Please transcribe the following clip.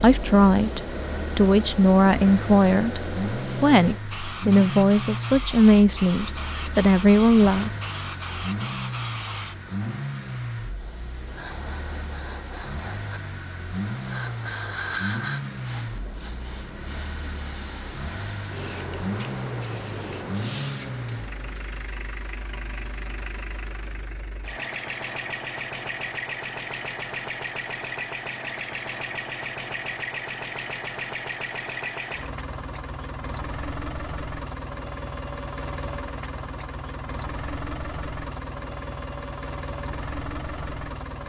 "I've tried." To which Norah inquired, "When?" in a voice of such amazement that everyone laughed.